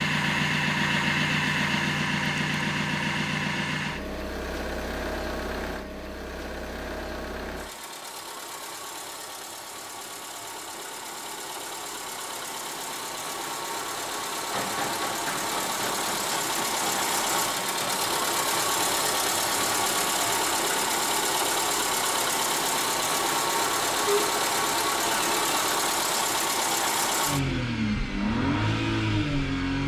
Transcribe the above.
(no speech)